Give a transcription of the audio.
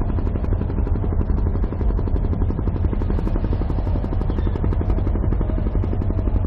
(no speech)